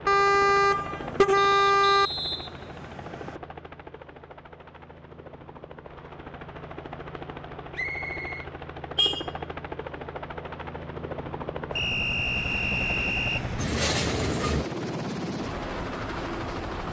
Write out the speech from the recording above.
(no speech)